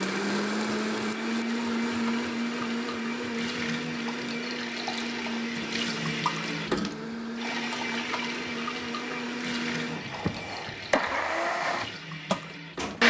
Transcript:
(no speech)